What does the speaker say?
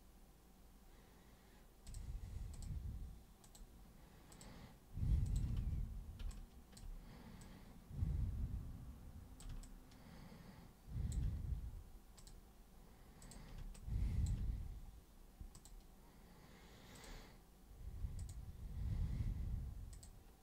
(no speech)